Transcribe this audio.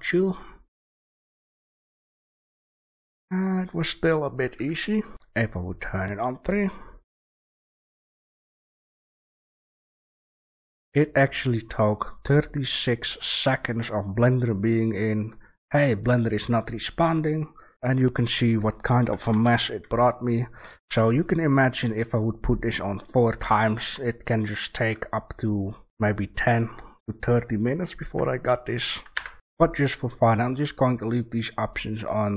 2. It was still a bit easy. If I would turn it on 3, it actually took 36 seconds of Blender being in. Hey, Blender is not responding. And you can see what kind of a mess it brought me. So you can imagine if I would put this on 4 times, it can just take up to maybe 10 to 30 minutes before I got this. But just for fun, I'm just going to leave these options on.